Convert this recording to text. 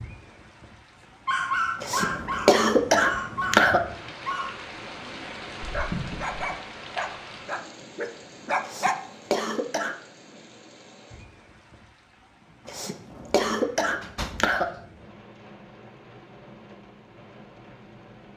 (no speech)